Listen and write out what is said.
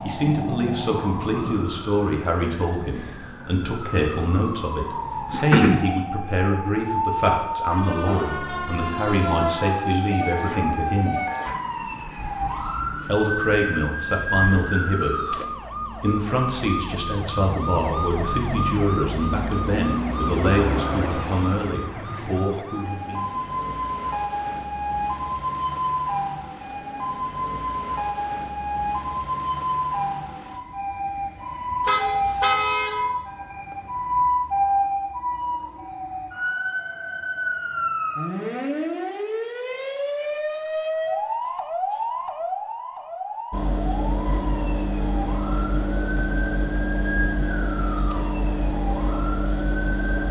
He seemed to believe so completely the story Harry told him, and took careful note of it, saying he would prepare a brief of the facts and the law, and that Harry might safely leave everything to him. Elder Craigmill sat by Milton Hibbard. In the front seats just outside the bar were the 50 jurors, and back of them were the ladies who had come early, or who had been...